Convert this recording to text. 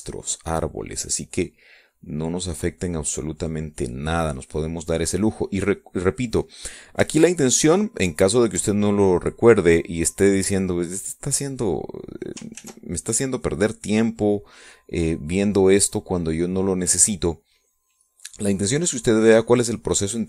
nuestros árboles, así que no nos afecten absolutamente nada, nos podemos dar ese lujo. Y repito, aquí la intención, en caso de que usted no lo recuerde y esté diciendo, me está haciendo perder tiempo viendo esto cuando yo no lo necesito, la intención es que usted vea cuál es el proceso en